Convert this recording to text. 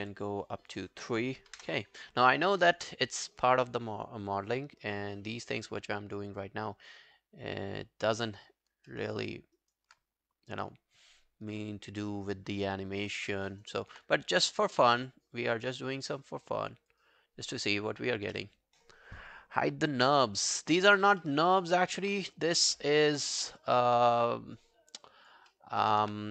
and go up to 3. Okay, now I know that it's part of the modeling, and these things which I'm doing right now, it doesn't really, you know, mean to do with the animation. So, but just for fun, we are just doing some for fun, just to see what we are getting. Hide the nubs. These are not nubs actually. This is